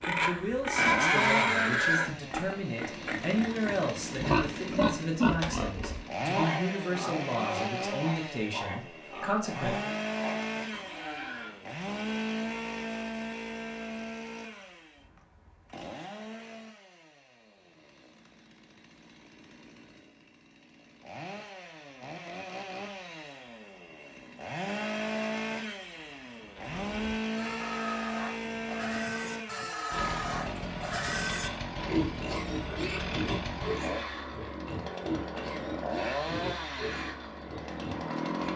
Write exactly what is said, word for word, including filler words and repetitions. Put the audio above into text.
The wheel sets the lever which is to determine it anywhere else than in the fitness of its maxims to the universal laws of its own dictation. Consequently,